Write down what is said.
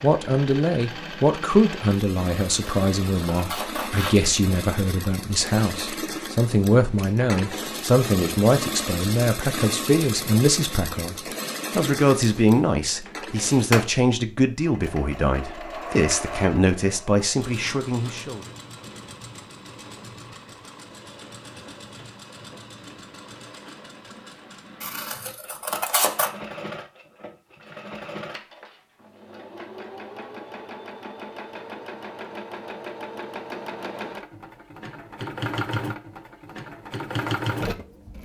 What underlay? What could underlie her surprising remark? I guess you never heard about this house. Something worth my knowing, something which might explain Mayor Packard's fears and Mrs. Packard. As regards his being nice, he seems to have changed a good deal before he died. This the Count noticed by simply shrugging his shoulders.